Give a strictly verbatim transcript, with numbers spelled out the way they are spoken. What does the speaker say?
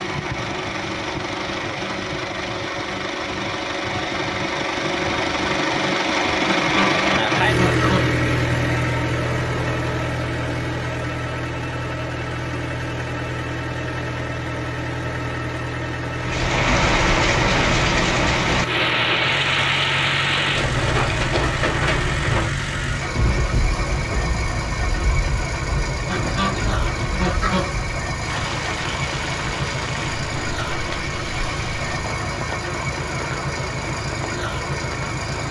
(no speech)